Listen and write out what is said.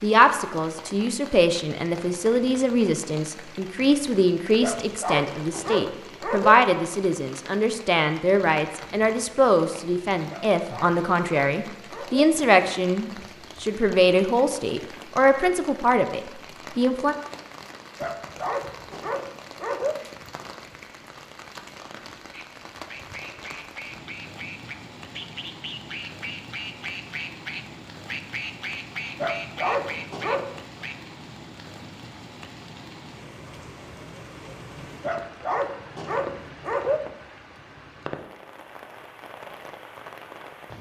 The obstacles to usurpation and the facilities of resistance increase with the increased extent of the state, provided the citizens understand their rights and are disposed to defend them. If, on the contrary, the insurrection should pervade a whole state, or a principal part of it, the